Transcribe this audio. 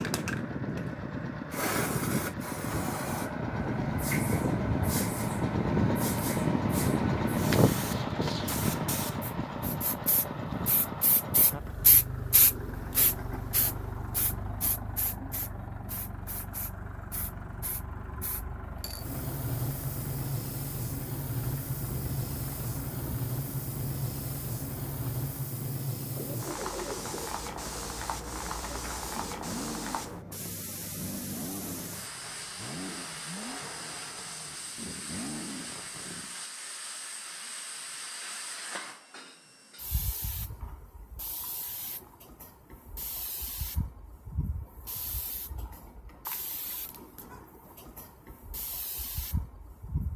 (no speech)